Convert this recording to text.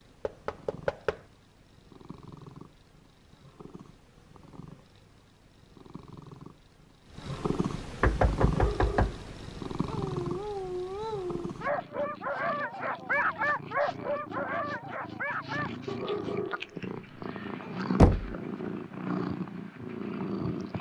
(no speech)